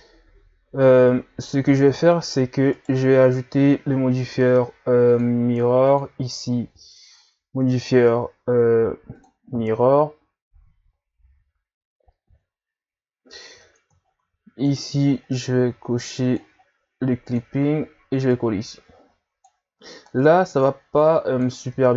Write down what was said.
Ce que je vais faire, c'est que je vais ajouter le modifier mirror ici, modifier mirror. Ici, je vais cocher le clipping et je vais coller ici. Là, ça va pas super